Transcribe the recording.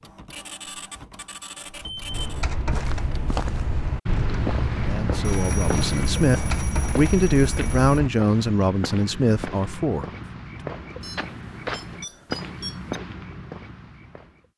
And so while Robinson and Smith, we can deduce that Brown and Jones and Robinson and Smith are 4.